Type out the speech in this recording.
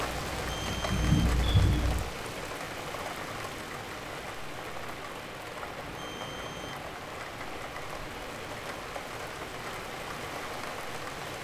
(no speech)